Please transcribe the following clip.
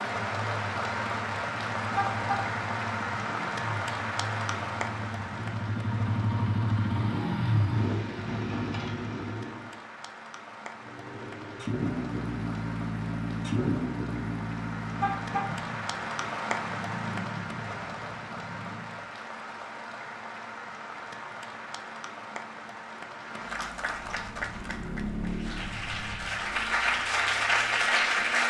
(no speech)